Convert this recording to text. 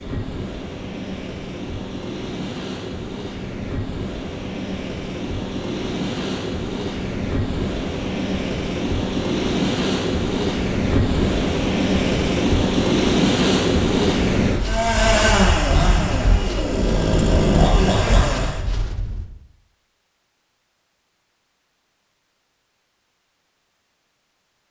(no speech)